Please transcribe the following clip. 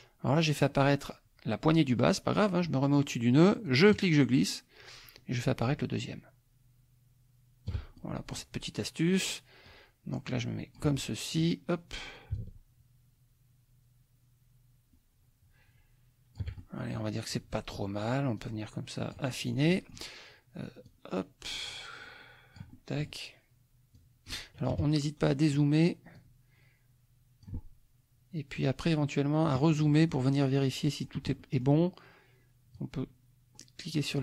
Alors là, j'ai fait apparaître la poignée du bas, c'est pas grave, hein, je me remets au-dessus du nœud, je clique, je glisse, et je fais apparaître le deuxième. Voilà pour cette petite astuce. Donc là, je me mets comme ceci, hop. Allez, on va dire que c'est pas trop mal, on peut venir comme ça affiner. Hop. Tac. Alors, on n'hésite pas à dézoomer. Et puis après, éventuellement, à rezoomer pour venir vérifier si tout est bon. On peut cliquer sur